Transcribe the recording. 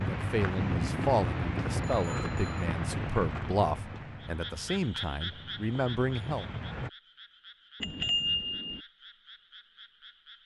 that Phelan was falling under the spell of the big man's superb bluff, and at the same time remembering help.